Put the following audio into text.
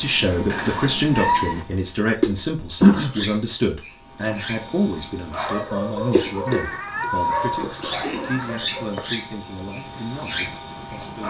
to show that the Christian doctrine in its direct and simple sense was understood, and had always been understood by a minority of men, while the critics, heedless, slow, free-thinking alike, denied the possibility